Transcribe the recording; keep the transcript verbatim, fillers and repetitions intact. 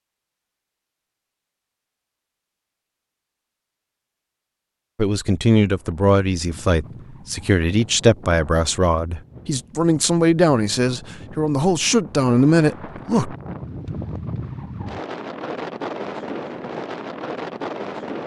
It was continued up the broad, easy flight, secured at each step by a brass rod. He's running somebody down, he says. He'll run the whole chute down in a minute. Look.